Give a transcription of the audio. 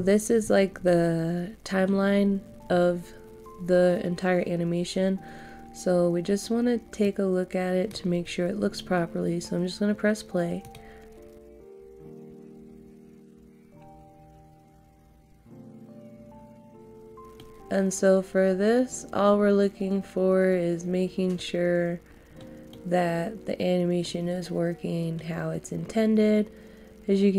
This is like the timeline of the entire animation. So we just want to take a look at it to make sure it looks properly. So I'm just going to press play. And so for this, all we're looking for is making sure that the animation is working how it's intended. As you